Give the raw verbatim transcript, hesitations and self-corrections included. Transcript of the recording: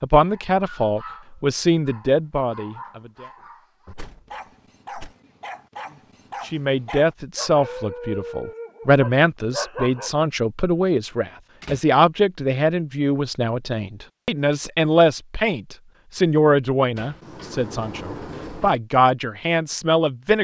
Upon the catafalque was seen the dead body of a dead. She made death itself look beautiful. Rhadamanthus bade Sancho put away his wrath, as the object they had in view was now attained. "Neatness and less paint, Señora Duena," said Sancho. "By God, your hands smell of vinegar."